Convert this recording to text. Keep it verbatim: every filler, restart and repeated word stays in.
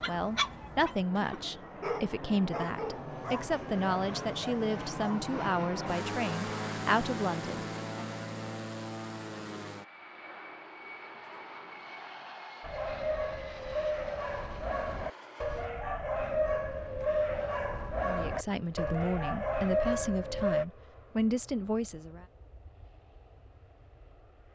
Well, nothing much, if it came to that, except the knowledge that she lived some two hours by train out of London. In the excitement of the morning and the passing of time, when distant voices around